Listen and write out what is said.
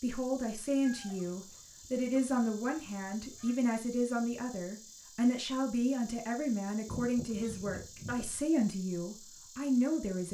Behold, I say unto you, that it is on the one hand, even as it is on the other, and it shall be unto every man according to his work. I say unto you, I know there is